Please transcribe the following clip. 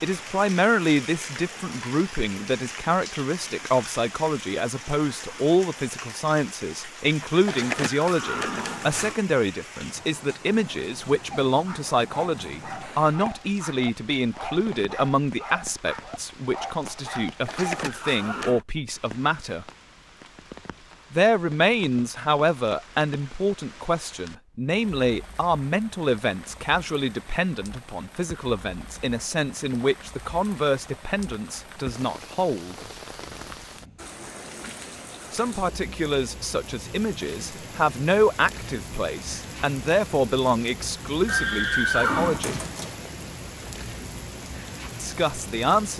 It is primarily this different grouping that is characteristic of psychology as opposed to all the physical sciences, including physiology. A secondary difference is that images which belong to psychology are not easily to be included among the aspects which constitute a physical thing or piece of matter. There remains, however, an important question, namely, are mental events causally dependent upon physical events in a sense in which the converse dependence does not hold? Some particulars, such as images, have no active place, and therefore belong exclusively to psychology. Discuss the answer.